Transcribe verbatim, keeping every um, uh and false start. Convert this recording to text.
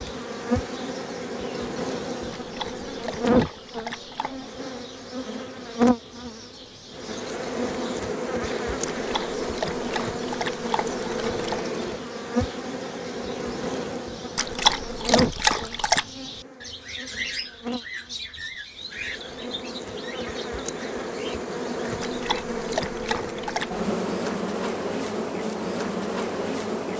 (no speech)